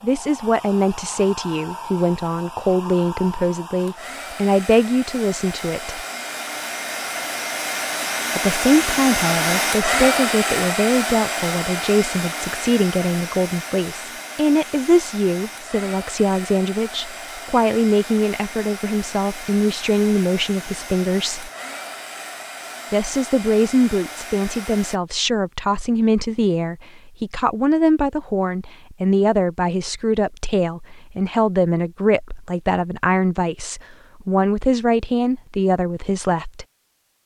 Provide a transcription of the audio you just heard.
"This is what I meant to say to you," he went on coldly and composedly, "and I beg you to listen to it." At the same time, however, they spoke as if it were very doubtful whether Jason would succeed in getting the golden fleece. "Anna, is this you?" said Alexei Alexandrovich, quietly making an effort over himself and restraining the motion of his fingers. Just as the brazen brutes fancied themselves sure of tossing him into the air, he caught one of them by the horn and the other by his screwed-up tail and held them in a grip like that of an iron vice, one with his right hand, the other with his left.